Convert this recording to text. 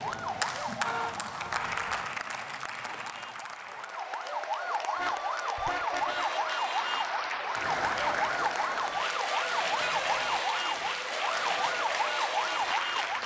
(no speech)